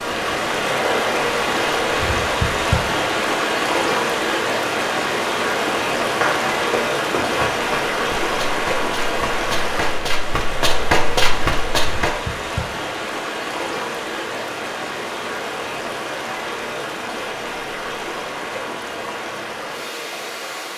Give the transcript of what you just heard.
(no speech)